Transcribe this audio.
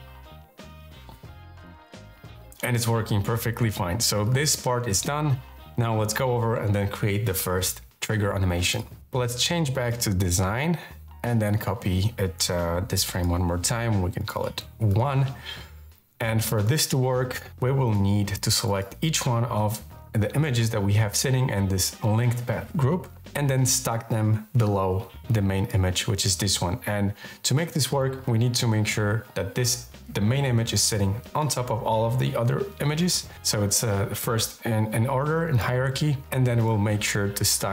And it's working perfectly fine. So this part is done. Now let's go over and then create the first trigger animation. Let's change back to design and then copy it, this frame one more time. We can call it 1. And for this to work, we will need to select each one of the images that we have sitting in this linked path group and then stack them below the main image, which is this one. And to make this work, we need to make sure that the main image is sitting on top of all of the other images. So it's first in order, in hierarchy, and then we'll make sure to stack